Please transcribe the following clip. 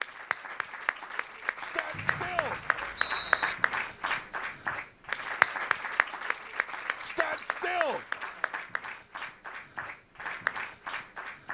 Stand still. Stand still.